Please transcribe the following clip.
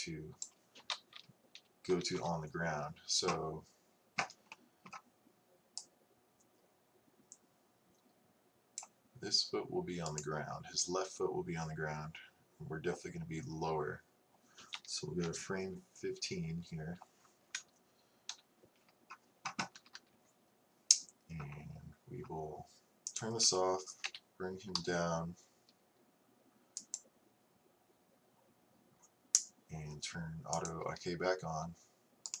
to go to on the ground. So this foot will be on the ground. His left foot will be on the ground. We're definitely going to be lower. So we'll go to frame 15 here. And we will turn this off, bring him down, and turn auto IK back on.